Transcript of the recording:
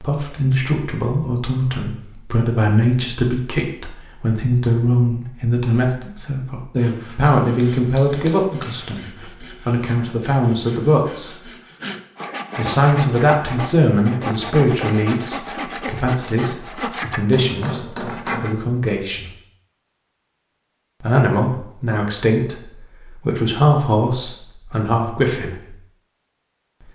Buffed, indestructible automaton, bred by nature to be kicked when things go wrong in the domestic circle. They have apparently been compelled to give up the custom on account of the foulness of the books. The science of adapting sermon for the spiritual needs, capacities, and conditions of the congregation. An animal, now extinct, which was half horse and half griffin.